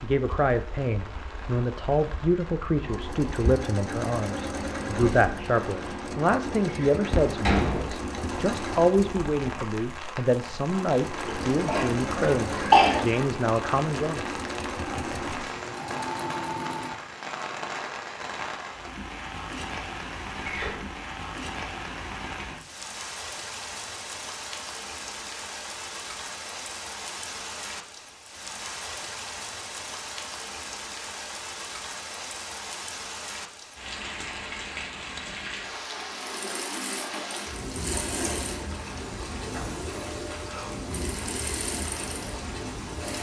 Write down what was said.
He gave a cry of pain, and when the tall, beautiful creature stooped to lift him in her arms, he drew back sharply. The last thing she ever said to me was, "Just always be waiting for me, and then some night you will hear me praying." Jane is now a common grown.